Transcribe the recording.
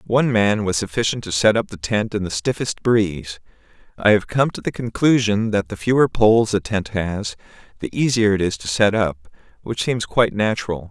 1 man was sufficient to set up the tent in the stiffest breeze. I have come to the conclusion that the fewer poles a tent has, the easier it is to set up, which seems quite natural.